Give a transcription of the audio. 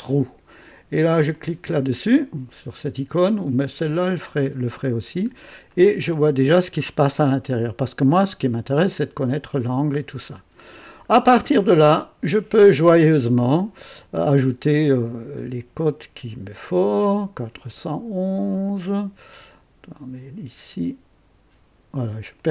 trou. Et là, je clique là-dessus, sur cette icône, ou même celle-là, le ferait aussi. Et je vois déjà ce qui se passe à l'intérieur. Parce que moi, ce qui m'intéresse, c'est de connaître l'angle et tout ça. À partir de là, je peux joyeusement ajouter les codes qu'il me faut. 411. Attendez, ici. Voilà, je